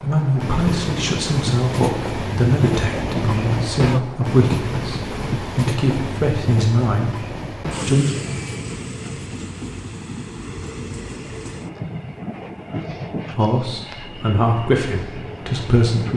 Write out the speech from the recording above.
The man who piously shuts himself up to meditate on the sin of wickedness and to keep it fresh in his mind, judges. Horse and half griffin, just persons